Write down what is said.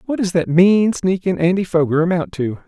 What does that mean, sneaking Andy Foger amount to?